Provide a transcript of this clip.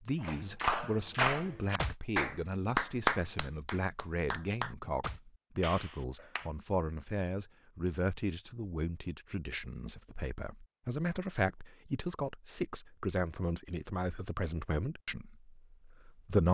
These were a small black pig and a lusty specimen of black-red gamecock. The articles on foreign affairs reverted to the wonted traditions of the paper. "As a matter of fact, it has got 6 chrysanthemums in its mouth at the present moment." The